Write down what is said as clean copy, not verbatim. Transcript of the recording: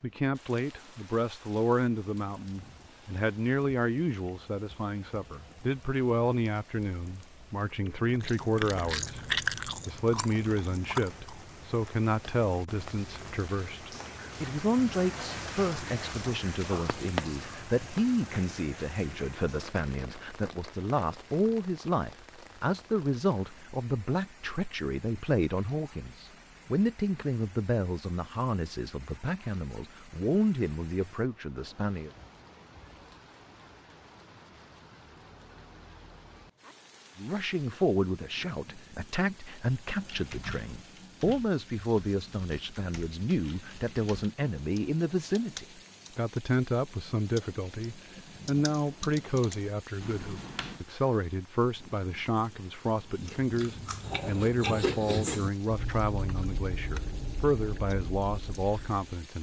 We camped late, abreast the lower end of the mountain, and had nearly our usual satisfying supper. Did pretty well in the afternoon, marching 3 3/4 hours. The sledge meter is unshipped, so cannot tell distance traversed. It was on Drake's first expedition to the West Indies that he conceived a hatred for the Spaniards that was to last all his life, as the result of the black treachery they played on Hawkins. When the tinkling of the bells on the harnesses of the pack animals warned him of the approach of the Spaniards, rushing forward with a shout, attacked and captured the train, almost before the astonished Spaniards knew that there was an enemy in the vicinity. Got the tent up with some difficulty, and now pretty cozy after a good hoop. Accelerated first by the shock of his frostbitten fingers, and later by falls during rough traveling on the glacier, further by his loss of all confidence in